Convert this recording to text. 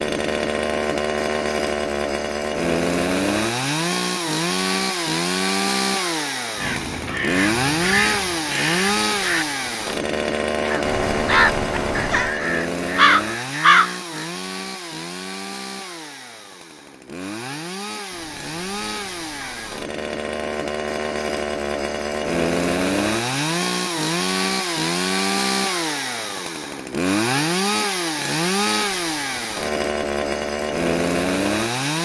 (no speech)